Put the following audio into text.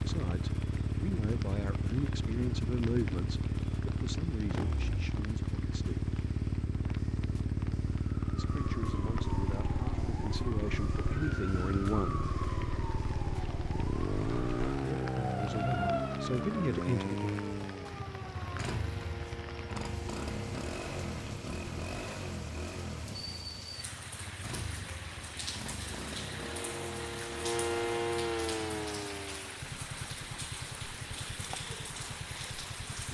Besides, we know by our own experience of her movements that for some reason she shines quite still. This creature is a monster without particular consideration for anything or anyone. So when he had entered,